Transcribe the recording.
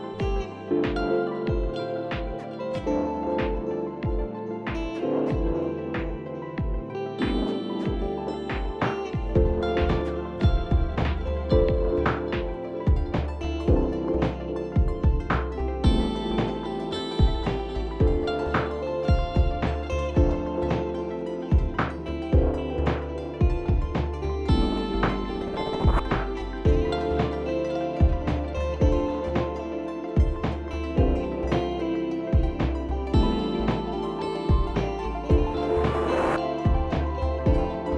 (no speech)